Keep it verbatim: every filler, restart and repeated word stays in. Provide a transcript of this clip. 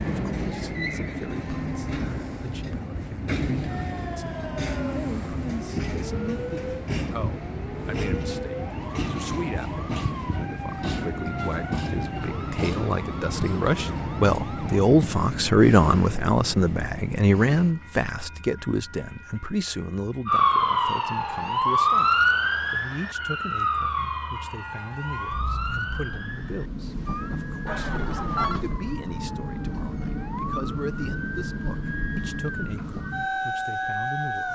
Of course, he's a very prince now, the Chandler family returns. Hey, Prince, there's a meeting. Oh, I made a mistake. These are sweet apples, said the fox, quickly wagging his big tail like a dusting brush. Well, the old fox hurried on with Alice in the bag, and he ran fast to get to his den, and pretty soon the little duck girl felt him coming to a stop. They each took an acorn, which they found in the woods, and put it in their bills. Of course, there isn't going to be any story tomorrow night, because we're at the end of this book. Each took an acorn, which they found in the woods,